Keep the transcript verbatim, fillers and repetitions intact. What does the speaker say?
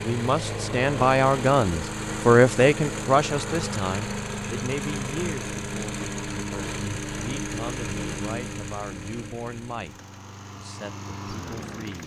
We must stand by our guns, for if they can crush us this time, it may be years before we come in the right of our newborn might, set the people free.